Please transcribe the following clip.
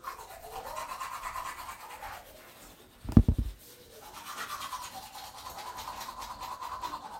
(no speech)